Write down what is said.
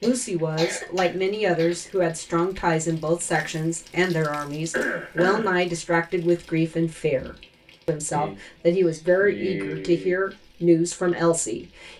Lucy was, like many others who had strong ties in both sections and their armies, well nigh distracted with grief and fear himself that he was very eager to hear news from Elsie.